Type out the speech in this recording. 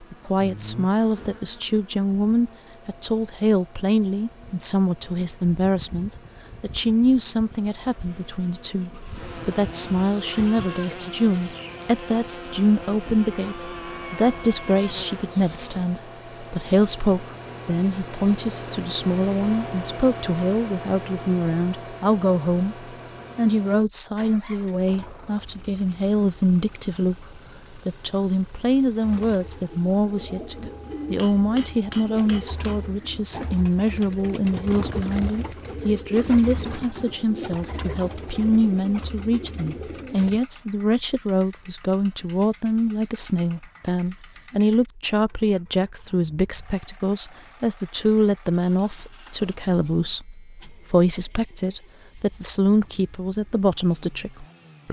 The quiet smile of that astute young woman had told Hale plainly, and somewhat to his embarrassment, that she knew something had happened between the two. But that smile she never gave to June. At that, June opened the gate. That disgrace she could never stand. But Hale spoke. Then he pointed to the smaller one and spoke to Hale without looking around. "I'll go home." And he rode silently away after giving Hale a vindictive look that told him plainer than words that more was yet to come. The Almighty had not only stored riches immeasurable in the hills behind him, he had driven this passage himself to help puny men to reach them. And yet the wretched road was going toward them like a snail. Damn. And he looked sharply at Jack through his big spectacles as the two led the man off to the calaboose, for he suspected that the saloon keeper was at the bottom of the trick.